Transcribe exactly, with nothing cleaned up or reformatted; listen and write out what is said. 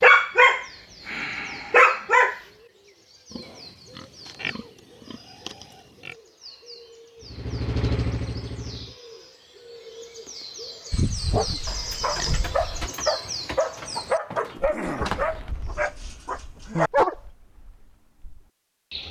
(no speech)